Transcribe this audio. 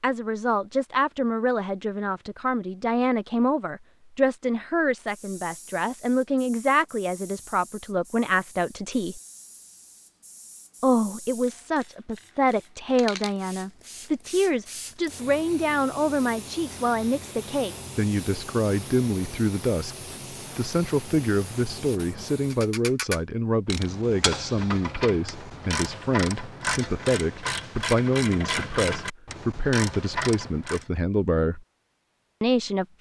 As a result, just after Marilla had driven off to Carmody, Diana came over, dressed in her second-best dress and looking exactly as it is proper to look when asked out to tea. Oh, it was such a pathetic tale, Diana. The tears just rained down over my cheeks while I mixed the cake. Then you descried dimly through the dusk the central figure of this story sitting by the roadside and rubbing his leg at some new place, and his friend, sympathetic, but by no means depressed, repairing the displacement of the handlebar. Of